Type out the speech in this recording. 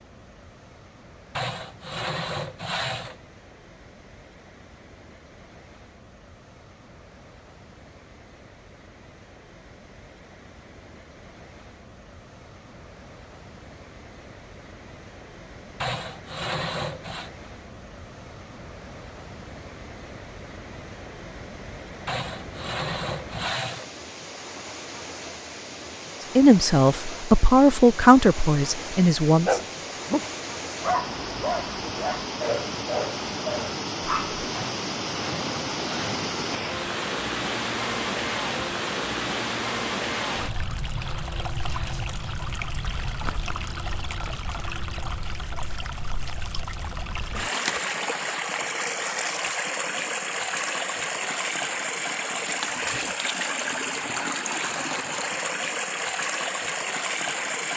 In himself, a powerful counterpoise in his once